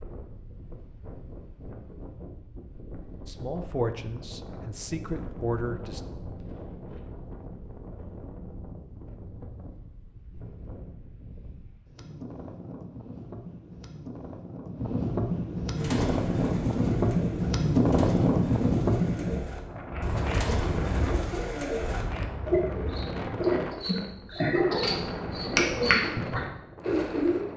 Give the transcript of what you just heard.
small fortunes and secret order